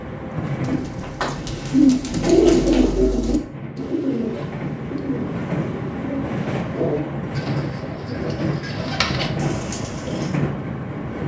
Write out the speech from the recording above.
(no speech)